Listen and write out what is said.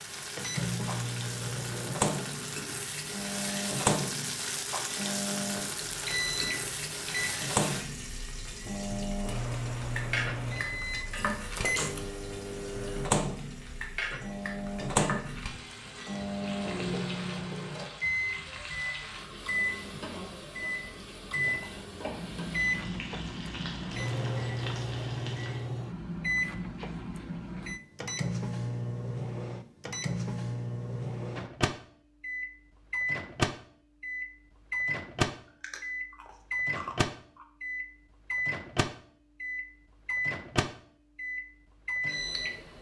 (no speech)